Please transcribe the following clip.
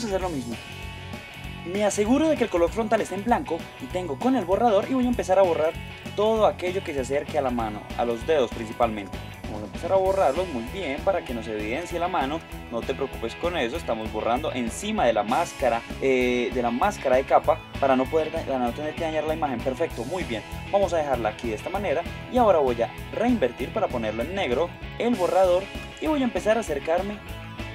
hacer lo mismo. Me aseguro de que el color frontal esté en blanco y tengo con el borrador y voy a empezar a borrar todo aquello que se acerque a la mano, a los dedos principalmente. Vamos a empezar a borrarlos muy bien para que nos evidencie la mano. No te preocupes con eso, estamos borrando encima de la máscara de capa para no tener que dañar la imagen. Perfecto, muy bien. Vamos a dejarla aquí de esta manera y ahora voy a reinvertir para ponerlo en negro el borrador y voy a empezar a acercarme